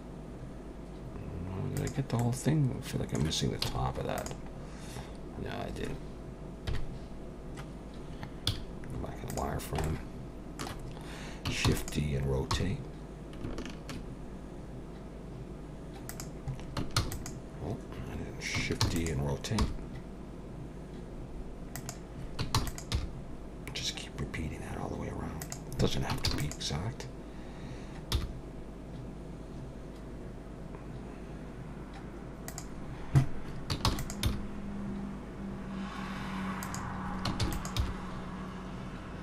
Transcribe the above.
Did I get the whole thing? I feel like I'm missing the top of that. Yeah, I did. Go back in the wireframe. Shift D and rotate. Oh, and then Shift D and rotate. Just keep repeating that all the way around. It doesn't have to be exact.